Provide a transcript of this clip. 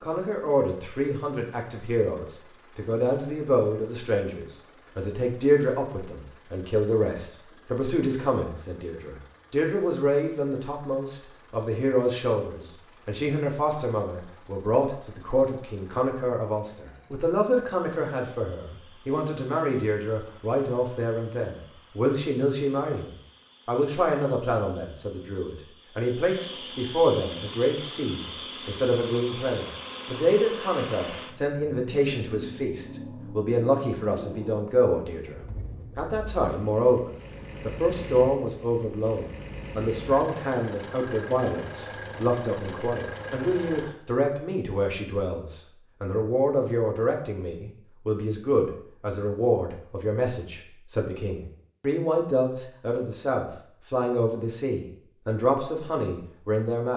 Connachar ordered 300 active heroes to go down to the abode of the strangers and to take Deirdre up with them and kill the rest. "The pursuit is coming," said Deirdre. Deirdre was raised on the topmost of the heroes' shoulders, and she and her foster mother were brought to the court of King Connachar of Ulster. With the love that Connachar had for her, he wanted to marry Deirdre right off there and then. "Will she, nill she marry him?" "I will try another plan on them," said the Druid, and he placed before them a great sea instead of a green plain. "The day that Connachar sent the invitation to his feast will be unlucky for us if we don't go, O Deirdre." At that time, moreover, the first storm was overblown, and the strong hand of outward violence locked up in quiet. "And will you direct me to where she dwells? And the reward of your directing me will be as good as the reward of your message," said the king. 3 white doves out of the south, flying over the sea, and drops of honey were in their mouths.